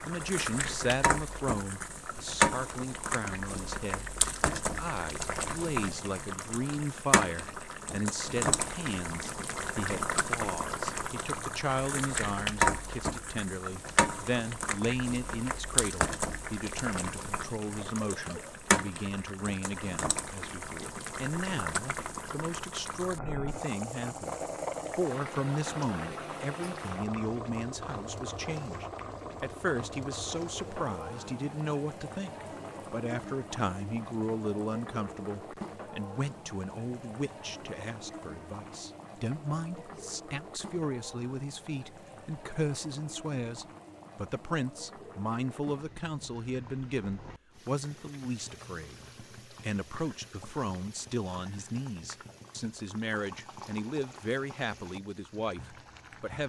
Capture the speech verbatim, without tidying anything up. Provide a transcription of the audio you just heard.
The magician sat on the throne, a sparkling crown on his head. His eyes blazed like a green fire, and instead of hands, he had claws. He took the child in his arms and kissed it tenderly. Then, laying it in its cradle, he determined to control his emotion and began to reign again as before. And now, the most extraordinary thing happened. For from this moment, everything in the old man's house was changed. At first, he was so surprised he didn't know what to think. But after a time, he grew a little uncomfortable and went to an old witch to ask for advice. Don't mind, stamps furiously with his feet and curses and swears. But the prince, mindful of the counsel he had been given, wasn't the least afraid, and approached the throne still on his knees since his marriage, and he lived very happily with his wife. But heaven